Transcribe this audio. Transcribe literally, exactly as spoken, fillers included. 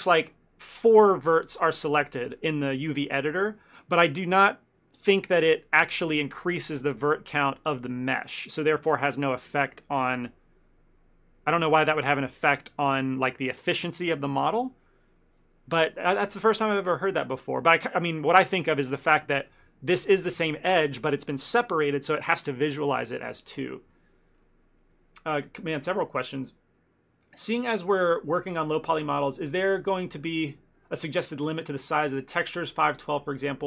like four verts are selected in the U V editor, but I do not think that it actually increases the vert count of the mesh, so therefore has no effect on, I don't know why that would have an effect on like the efficiency of the model, but that's the first time I've ever heard that before. But I, I mean, what I think of is the fact that this is the same edge, but it's been separated, so it has to visualize it as two. Uh, man, several questions. Seeing as we're working on low poly models, is there going to be a suggested limit to the size of the textures, five twelve for example?